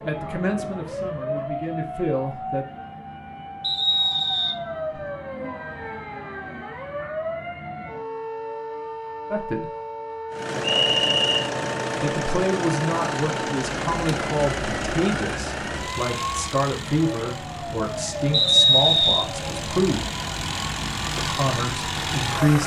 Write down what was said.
At the commencement of summer, we begin to feel that affected. That the plague was not what is commonly called contagious, like scarlet fever or extinct smallpox was proved. The commerce increased